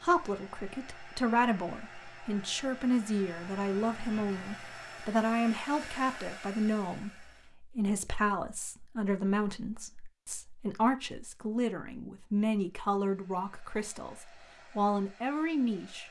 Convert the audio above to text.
Hop, little cricket, to Ratibor, and chirp in his ear that I love him only, but that I am held captive by the gnome in his palace under the mountains, and arches glittering with many-colored rock crystals, while in every niche